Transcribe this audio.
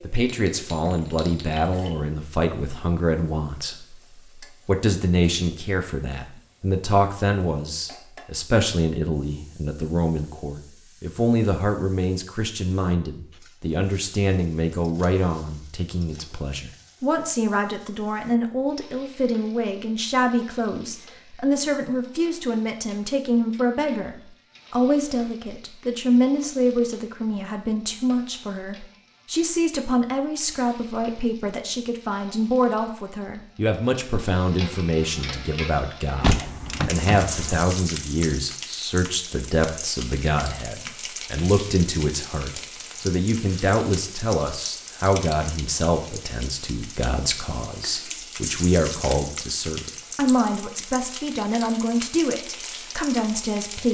The patriots fall in bloody battle or in the fight with hunger and want. What does the nation care for that? And the talk then was, especially in Italy and at the Roman court, if only the heart remains Christian-minded, the understanding may go right on, taking its pleasure. Once he arrived at the door in an old, ill-fitting wig and shabby clothes, and the servant refused to admit him, taking him for a beggar. Always delicate, the tremendous labors of the Crimea had been too much for her. She seized upon every scrap of white paper that she could find and bore it off with her. You have much profound information to give about God, and have for thousands of years searched the depths of the Godhead and looked into its heart, so that you can doubtless tell us how God himself attends to God's cause, which we are called to serve. I mind what's best to be done, and I'm going to do it. Come downstairs, please.